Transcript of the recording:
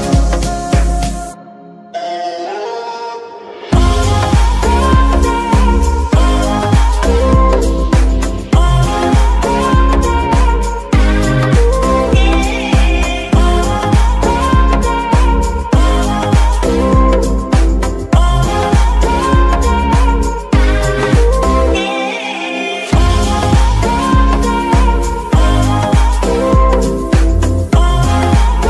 (no speech)